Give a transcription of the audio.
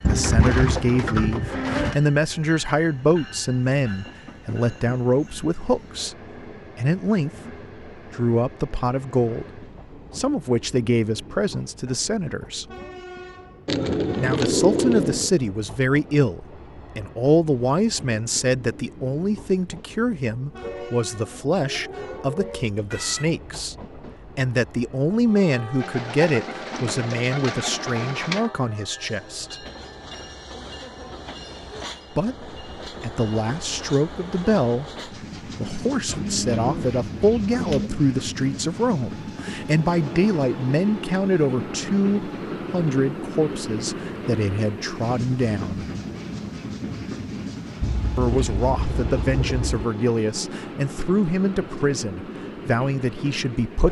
The senators gave leave, and the messengers hired boats and men, and let down ropes with hooks, and at length drew up the pot of gold, some of which they gave as presents to the senators. Now the sultan of the city was very ill, and all the wise men said that the only thing to cure him was the flesh of the king of the snakes, and that the only man who could get it was a man with a strange mark on his chest. But at the last stroke of the bell, the horse would set off at a full gallop through the streets of Rome, and by daylight men counted over 200 corpses that it had trodden down. The emperor was wroth at the vengeance of Virgilius, and threw him into prison, vowing that he should be put